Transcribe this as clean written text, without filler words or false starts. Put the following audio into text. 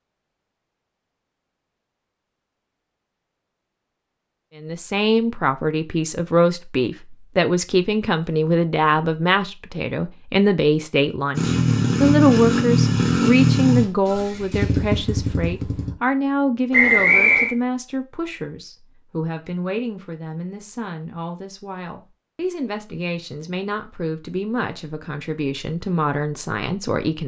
In the same property piece of roast beef that was keeping company with a dab of mashed potato in the Bay State lunch. The little workers, reaching the goal with their precious freight, are now giving it over to the master pushers, who have been waiting for them in the sun all this while. These investigations may not prove to be much of a contribution to modern science or economics.